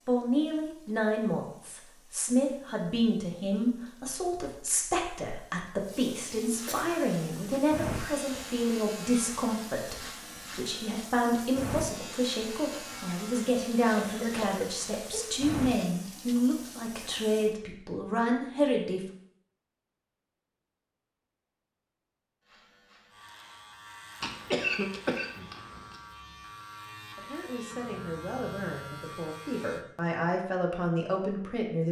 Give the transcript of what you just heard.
For nearly 9 months, Smith had been to him a sort of spectre at the feast, inspiring him with an ever-present feeling of discomfort, which he had found impossible to shake off while he was getting down from the carriage steps. 2 men who looked like trade people ran hurriedly. Apparently setting her well alarm with the full fever. My eye fell upon the open print near the